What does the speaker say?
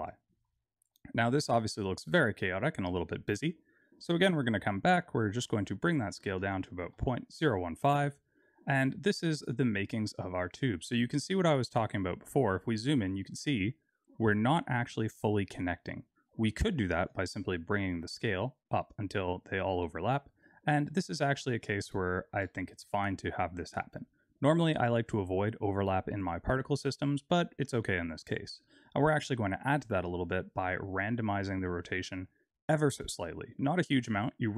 Now this obviously looks very chaotic and a little bit busy. So again, we're going to come back. We're just going to bring that scale down to about 0.015. And this is the makings of our tube. So you can see what I was talking about before. If we zoom in, you can see we're not actually fully connecting. We could do that by simply bringing the scale up until they all overlap. And this is actually a case where I think it's fine to have this happen. Normally, I like to avoid overlap in my particle systems, but it's okay in this case. And we're actually going to add to that a little bit by randomizing the rotation ever so slightly. Not a huge amount. You